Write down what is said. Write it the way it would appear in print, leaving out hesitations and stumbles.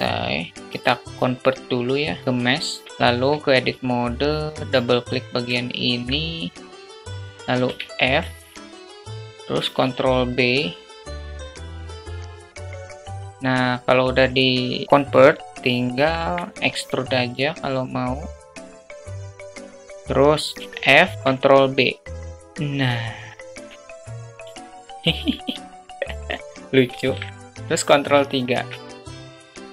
kita convert dulu ya ke mesh, lalu ke edit mode, double klik bagian ini, lalu F, terus Ctrl B. Nah, kalau udah di convert tinggal extrude aja kalau mau, terus F, Ctrl B. Nah lucu, terus Ctrl 3.